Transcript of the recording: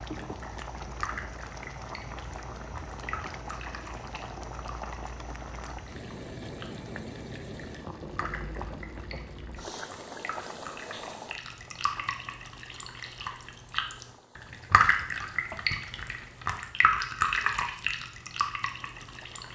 (no speech)